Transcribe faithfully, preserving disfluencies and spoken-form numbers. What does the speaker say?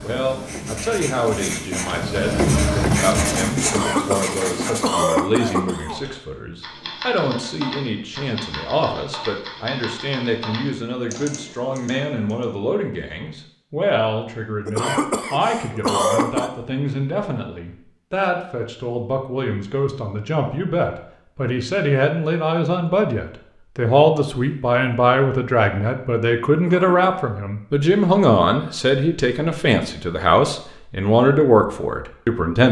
Well, I'll tell you how it is, Jim. I said, about him, one of those such lazy moving six-footers. I don't see any chance in the office, but I understand they can use another good, strong man in one of the loading gangs. Well, Trigger admitted, I could get along without the things indefinitely. That fetched old Buck Williams' ghost on the jump, you bet. But he said he hadn't laid eyes on Bud yet. They hauled the sweep by and by with a dragnet, but they couldn't get a rap from him. But Jim hung on, said he'd taken a fancy to the house, and wanted to work for it. Superintendent